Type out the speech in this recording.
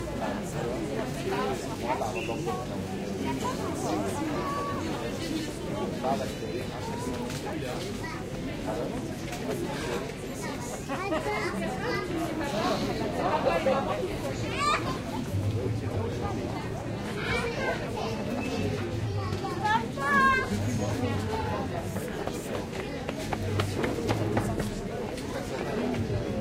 (no speech)